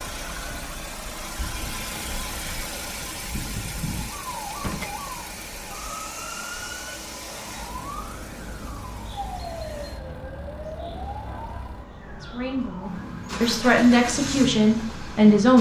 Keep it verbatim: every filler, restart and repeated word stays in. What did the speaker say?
Rainbow is threatened execution and his own